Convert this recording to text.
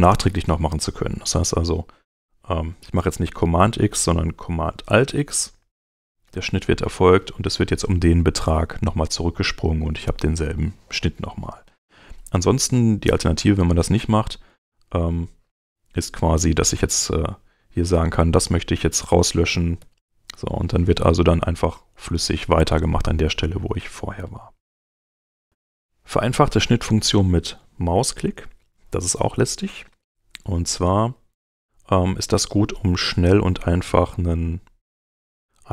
nachträglich noch machen zu können. Das heißt also, ich mache jetzt nicht Command-X, sondern Command-Alt-X. Der Schnitt wird erfolgt und es wird jetzt um den Betrag nochmal zurückgesprungen und ich habe denselben Schnitt nochmal. Ansonsten die Alternative, wenn man das nicht macht, ist quasi, dass ich jetzt hier sagen kann, das möchte ich jetzt rauslöschen. So, und dann wird also dann einfach flüssig weitergemacht an der Stelle, wo ich vorher war. Vereinfachte Schnittfunktion mit Mausklick, das ist auch lästig. Und zwar ist das gut, um schnell und einfach einen